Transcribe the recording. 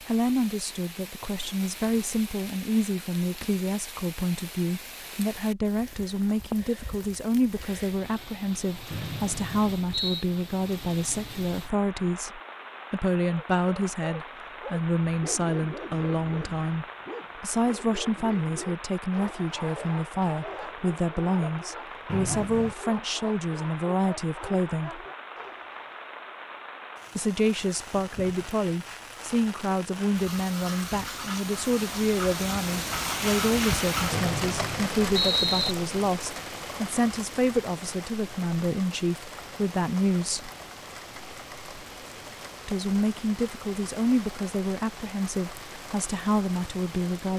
Helene understood that the question was very simple and easy from the ecclesiastical point of view, and that her directors were making difficulties only because they were apprehensive as to how the matter would be regarded by the secular authorities. Napoleon bowed his head and remained silent a long time. Besides Russian families who had taken refuge here from the fire with their belongings, there were several French soldiers in a variety of clothing. The sagacious Barclay de Tolly, seeing crowds of wounded men running back and the disordered rear of the army, weighed all the circumstances, concluded that the battle was lost, and sent his favourite officer to the commander-in-chief with that news. Were making difficulties only because they were apprehensive as to how the matter would be regarded